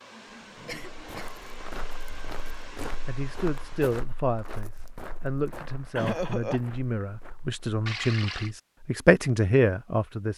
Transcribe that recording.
And he stood still at the fireplace and looked at himself in a dingy mirror which stood on the chimney-piece, expecting to hear, after this